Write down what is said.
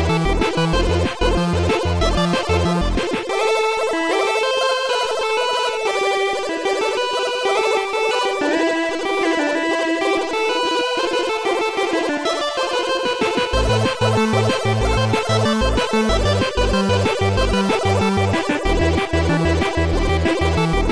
(no speech)